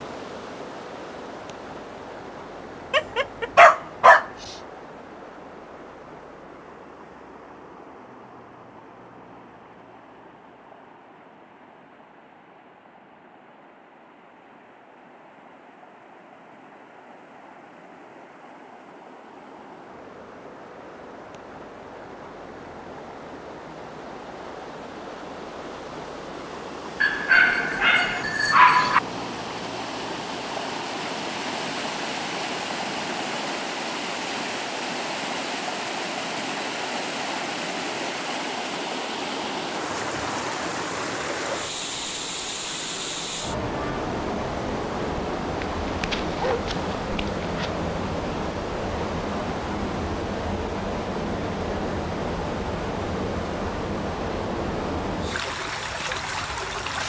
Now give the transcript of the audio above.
(no speech)